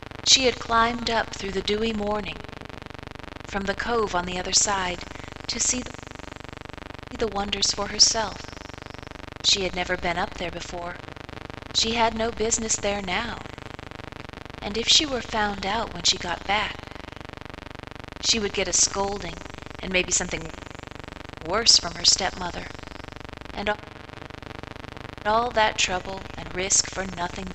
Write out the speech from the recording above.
She had climbed up through the dewy morning from the cove on the other side to see the wonders for herself. She had never been up there before. She had no business there now. And if she were found out when she got back, she would get a scolding and maybe something worse from her stepmother. And all that trouble and risk for nothing